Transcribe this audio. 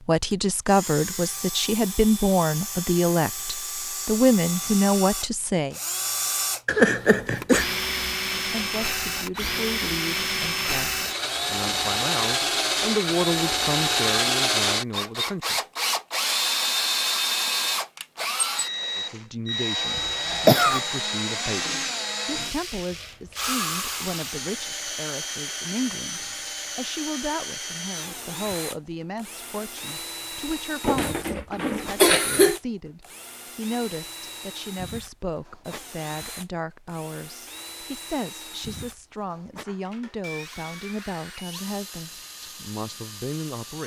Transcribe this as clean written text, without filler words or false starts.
What he discovered was that she had been born of the elect, the women who know what to say and what to beautifully lead and play. Around 5 miles, and the water would come tearing and driving over the country. Of denudation, would proceed apace. This temple is esteemed one of the richest heiresses in England, as she will doubtless inherit the whole of the immense fortune to which her father so unexpectedly acceded. He noticed that she never spoke of sad and dark hours. He says she's as strong as a young doe bounding about on the heather. Must have been an operation.